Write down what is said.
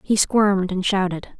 He squirmed and shouted.